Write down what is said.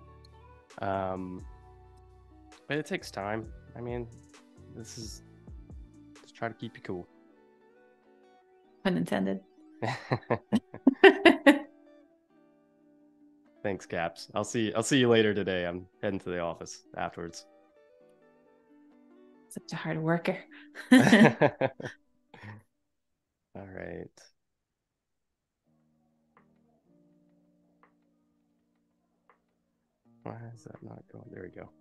But it takes time. I mean, just try to keep you cool. Pun intended. Thanks, Caps. I'll see you later today. I'm heading to the office afterwards. Such a hard worker. All right. Why is that not going? There we go.